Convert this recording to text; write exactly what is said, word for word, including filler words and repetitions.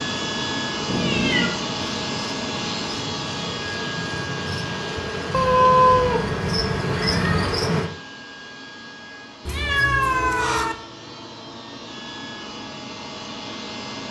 (no speech)